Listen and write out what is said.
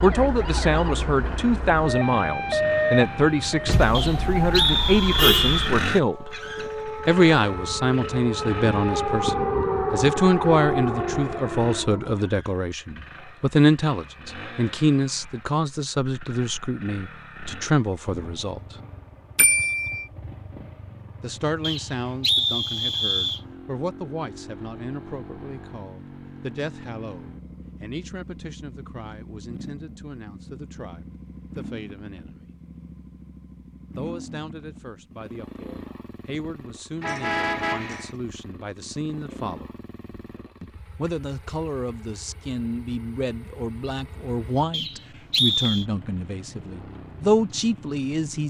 We're told that the sound was heard 2,000 miles and that 36,380 persons were killed. Every eye was simultaneously bent on his person, as if to inquire into the truth or falsehood of the declaration, with an intelligence and keenness that caused the subject of their scrutiny to tremble for the result. The startling sounds that Duncan had heard were what the whites have not inappropriately called the death hallo, and each repetition of the cry was intended to announce to the tribe the fate of an enemy. Though astounded at first by the uproar, Hayward was soon enabled to find its solution by the scene that followed. Whether the color of the skin be red or black or white, returned Duncan evasively, though chiefly is he